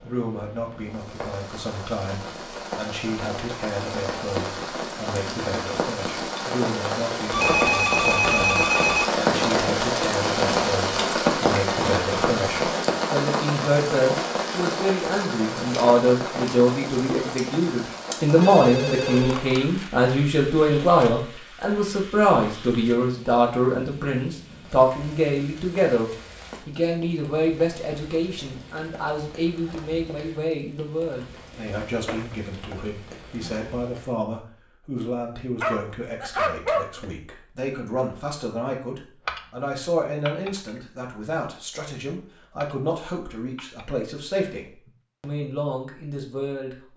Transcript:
The room had not been occupied for some time, and she had prepared a bedclothes and made the bed afresh. The room had not been occupied for some time, and she had prepared a bedclothes and made the bed afresh. When the king heard that, he was very angry and ordered the jyoti to be executed. In the morning the king came as usual to inquire, and was surprised to hear his daughter and the prince talking gaily together. He gave me the very best education, and I was able to make my way in the world. They have just been given to him, he said, by the farmer whose land he was going to excavate next week. They could run faster than I could, and I saw in an instant that without stratagem I could not hope to reach a place of safety. Remain long in this world